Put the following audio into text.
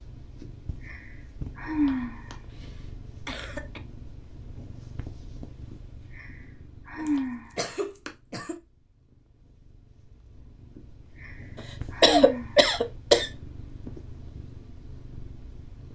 (no speech)